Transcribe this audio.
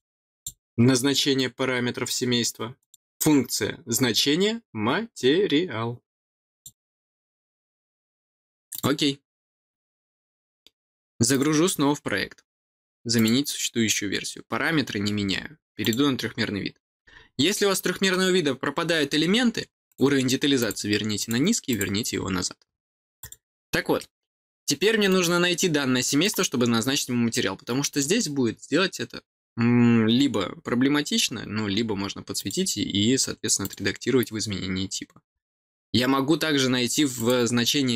Назначение параметров семейства. Функция значение материал. Окей. Загружу снова в проект. Заменить существующую версию. Параметры не меняю. Перейду на трехмерный вид. Если у вас с трехмерного вида пропадают элементы, уровень детализации верните на низкий и верните его назад. Так вот, теперь мне нужно найти данное семейство, чтобы назначить ему материал, потому что здесь будет сделать это либо проблематично, либо можно подсветить и, соответственно, отредактировать в изменении типа. Я могу также найти в значении